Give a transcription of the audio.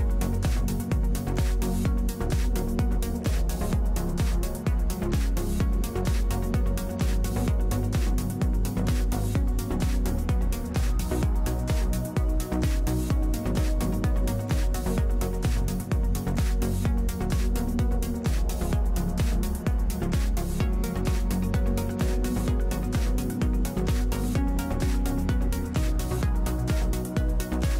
(no speech)